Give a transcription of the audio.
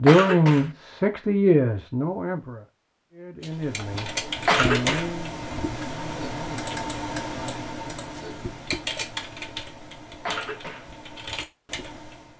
During 60 years, no emperor appeared in Italy.